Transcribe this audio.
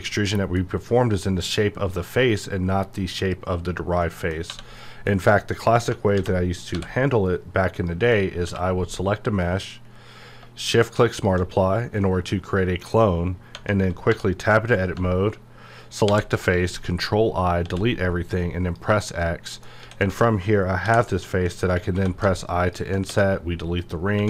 extrusion that we performed is in the shape of the face and not the shape of the derived face. In fact, the classic way that I used to handle it back in the day is I would select a mesh, shift-click SmartApply in order to create a clone, and then quickly tab into edit mode, select a face, Control-I, delete everything, and then press X. And from here I have this face that I can then press I to inset, we delete the ring,